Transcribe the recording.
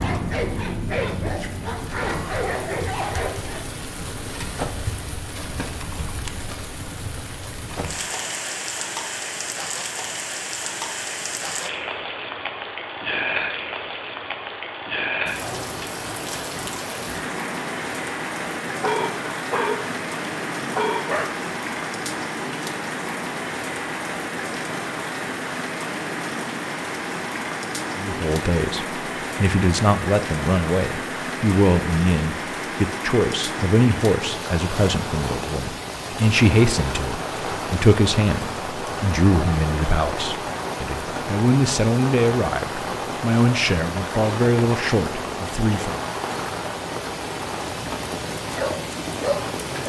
Days. And if he does not let them run away, you will, in the end, get the choice of any horse as a present from the old woman. And she hastened to him, and took his hand, and drew him into the palace. And when the settling day arrived, my own share would fall very little short of 3 francs.